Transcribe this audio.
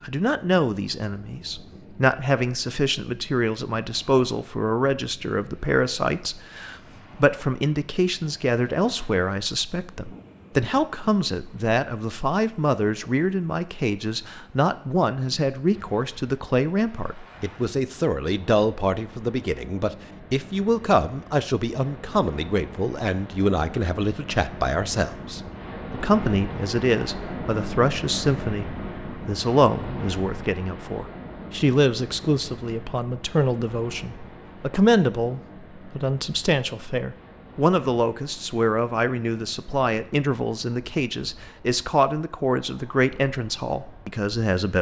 I do not know these enemies, not having sufficient materials at my disposal for a register of the parasites, but from indications gathered elsewhere I suspect them. Then how comes it that of the 5 mothers reared in my cages, not one has had recourse to the clay rampart? It was a thoroughly dull party from the beginning, but if you will come, I shall be uncommonly grateful, and you and I can have a little chat by ourselves. Accompanied, as it is, by the thrush's symphony, this alone is worth getting up for. She lives exclusively upon maternal devotion, a commendable but unsubstantial fare. One of the locusts, whereof I renew the supply at intervals in the cages, is caught in the cords of the great entrance hall, because it has a better